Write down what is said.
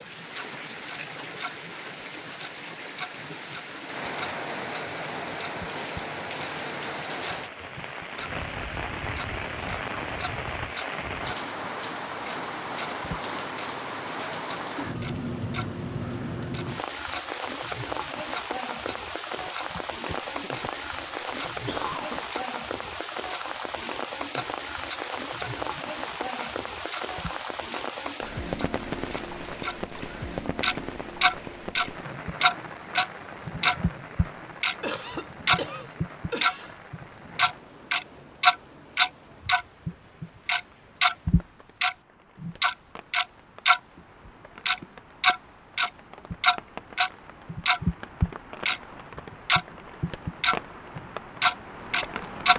(no speech)